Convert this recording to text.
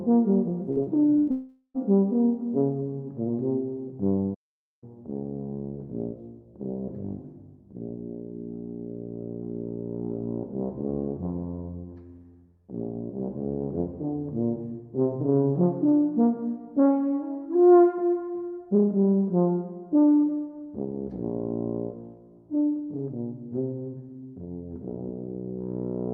(no speech)